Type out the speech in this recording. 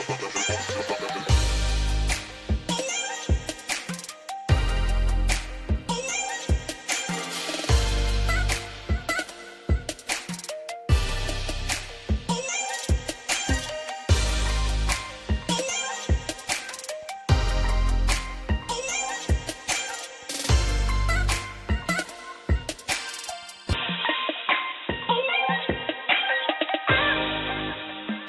(no speech)